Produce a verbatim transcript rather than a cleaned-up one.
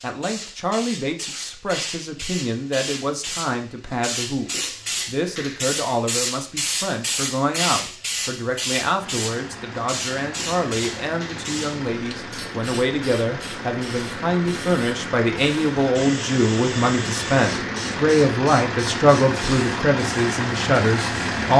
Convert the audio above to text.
At length Charlie Bates expressed his opinion that it was time to pad the hoop. This, it occurred to Oliver, must be French for going out, for directly afterwards the Dodger and Charlie and the two young ladies went away together, having been kindly furnished by the amiable old Jew with money to spend. A ray of light that struggled through the crevices in the shutters